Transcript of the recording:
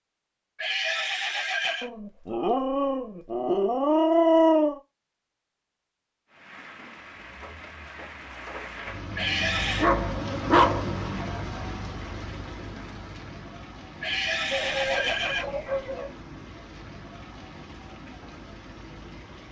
(no speech)